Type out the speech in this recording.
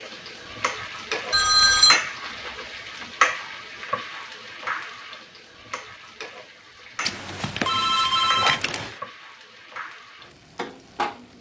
(no speech)